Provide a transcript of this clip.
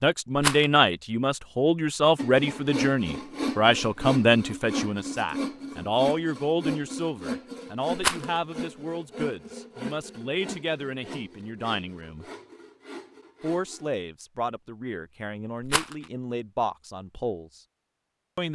Next Monday night you must hold yourself ready for the journey, for I shall come then to fetch you in a sack, and all your gold and your silver, and all that you have of this world's goods, you must lay together in a heap in your dining room." 4 slaves brought up the rear carrying an ornately inlaid box on poles.